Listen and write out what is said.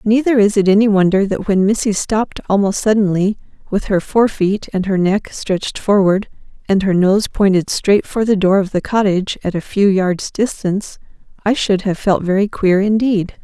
Neither is it any wonder that when Missy stopped almost suddenly, with her forefeet and her neck stretched forward, and her nose pointed straight for the door of the cottage at a few yards' distance, I should have felt very queer indeed.